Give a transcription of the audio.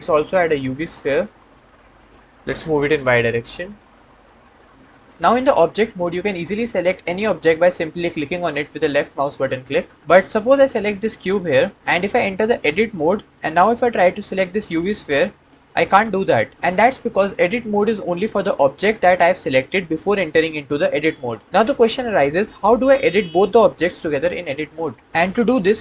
Let's also add a UV sphere. Let's move it in Y direction. Now in the object mode, you can easily select any object by simply clicking on it with the left mouse button click. But suppose I select this cube here, and if I enter the edit mode, and now if I try to select this UV sphere, I can't do that, and that's because edit mode is only for the object that I have selected before entering into the edit mode. Now the question arises, how do I edit both the objects together in edit mode? And to do this,